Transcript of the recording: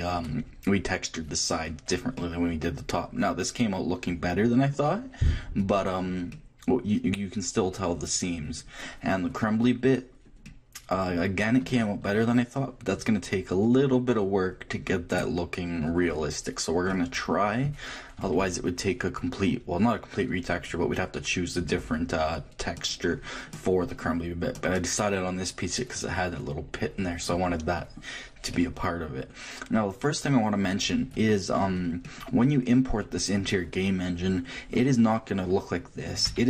we textured the sides differently than when we did the top. Now this came out looking better than I thought, but well, you can still tell the seams. And the crumbly bit, again, it came out better than I thought, but that's going to take a little bit of work to get that looking realistic. So we're going to try, otherwise it would take a complete, well, not a complete retexture, but we'd have to choose a different texture for the crumbly bit. But I decided on this piece because it had a little pit in there, so I wanted that to be a part of it. Now the first thing I want to mention is when you import this into your game engine, it is not going to look like this. It